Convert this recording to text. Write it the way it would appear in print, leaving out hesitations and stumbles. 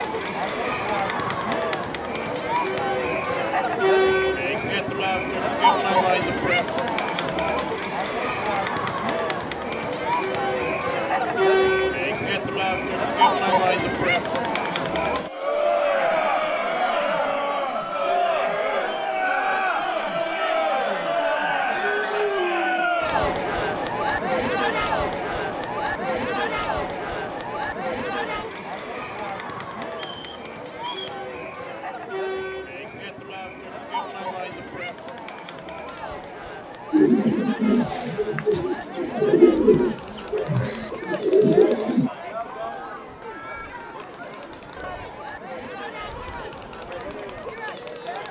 (no speech)